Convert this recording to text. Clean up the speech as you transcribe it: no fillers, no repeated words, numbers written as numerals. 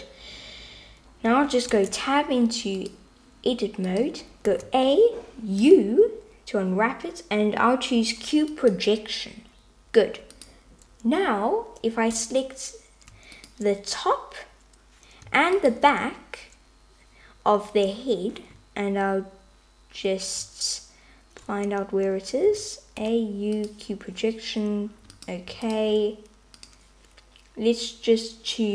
Now just go tab into edit mode, go U to unwrap it, and I'll choose cube projection. Good. Now if I select the top and the back of their head, and I'll just find out where it is. AU cube projection. Okay. Let's just choose